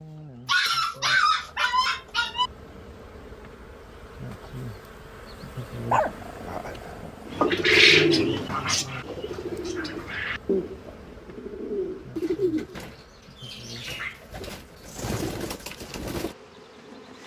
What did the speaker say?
(no speech)